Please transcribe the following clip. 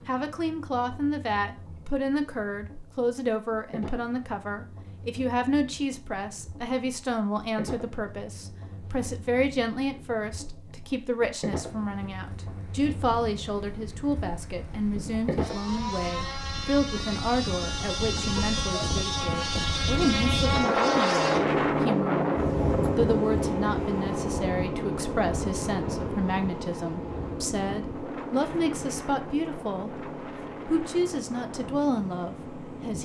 Have a clean cloth in the vat, put in the curd, close it over, and put on the cover. If you have no cheese press, a heavy stone will answer the purpose. Press it very gently at first to keep the richness from running out. Jude Foley shouldered his tool basket and resumed his lonely way, filled with an ardor at which he mentally stood at gate. What a nice looking girl, he murmured, though the words had not been necessary to express his sense of her magnetism. Said, "Love makes a spot beautiful. Who chooses not to dwell in love?